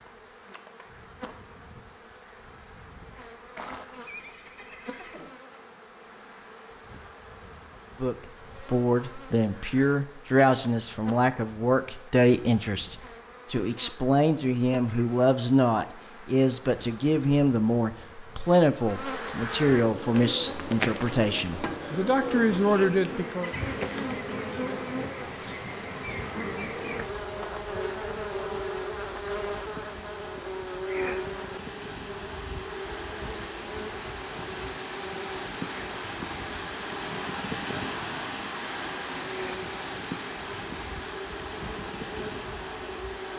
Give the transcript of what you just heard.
Book bored than pure drowsiness from lack of work-day interest. To explain to him who loves not is but to give him the more plentiful material for misinterpretation. The doctor has ordered it because...